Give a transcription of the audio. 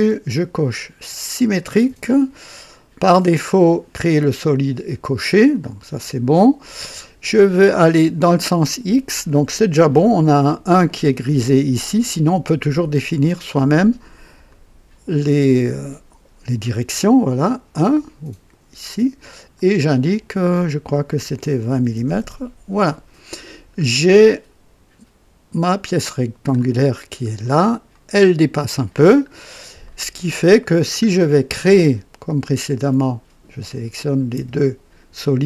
Je coche symétrique. Par défaut, créer le solide est coché, donc ça c'est bon. Je vais aller dans le sens X, donc c'est déjà bon, on a un qui est grisé ici, sinon on peut toujours définir soi-même les directions, voilà, 1, ici, et j'indique, je crois que c'était 20 mm, voilà. J'ai ma pièce rectangulaire qui est là, elle dépasse un peu, ce qui fait que si je vais créer, comme précédemment, je sélectionne les deux solides,